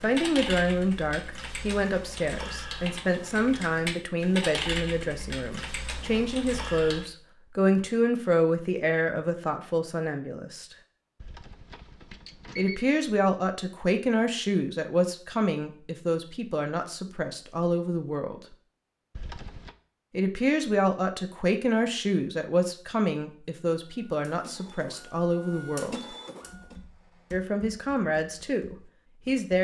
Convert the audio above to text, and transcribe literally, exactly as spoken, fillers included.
Finding the drawing room dark, he went upstairs and spent some time between the bedroom and the dressing room, changing his clothes, going to and fro with the air of a thoughtful somnambulist. It appears we all ought to quake in our shoes at what's coming if those people are not suppressed all over the world. It appears we all ought to quake in our shoes at what's coming if those people are not suppressed all over the world. Hear from his comrades, too. He's there